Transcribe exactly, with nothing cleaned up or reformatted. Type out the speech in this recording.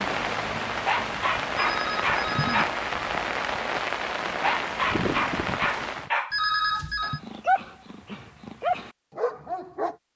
(no speech)